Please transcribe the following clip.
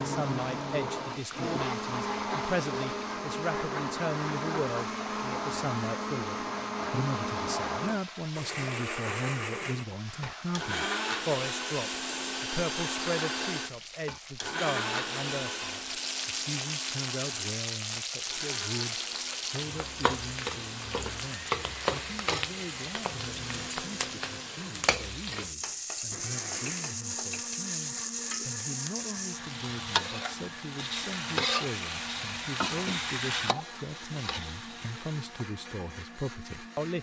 Sunlight edged the distant mountains, and presently its rapidly turning little world brought the sunlight forward. But in order to decide that, one must know beforehand what was going to happen. The forest dropped. The purple spread of treetops edged with starlight and earthlight. The seasons turned out well, and the crops were good, so that the beginnings were going well. The king was very glad to have made peace with his friend so easily, and to have gained him so soon, and he not only forgave him, but said he would send his servant from his own physician to attend to him, and promised to restore his property.